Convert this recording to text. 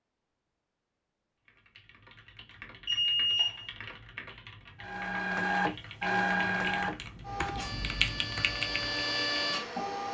(no speech)